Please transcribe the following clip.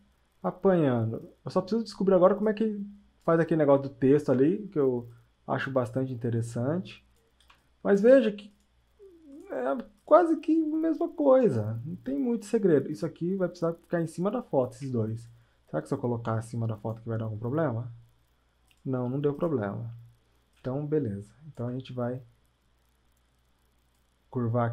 Apanhando. Eu só preciso descobrir agora como é que faz aquele negócio do texto ali, que eu acho bastante interessante. Mas veja que é quase que a mesma coisa. Não tem muito segredo. Isso aqui vai precisar ficar em cima da foto, esses dois. Será que se eu colocar acima da foto que vai dar algum problema? Não, não deu problema. Então, beleza. Então a gente vai curvar